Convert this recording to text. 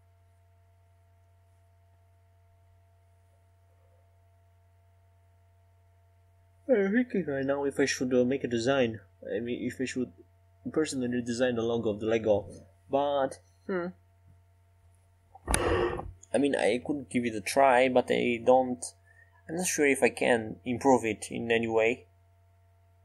I'm thinking right now if I should make a design. I mean, if I should personally design the logo of the Lego. But, I mean, I could give it a try, but I'm not sure if I can improve it in any way.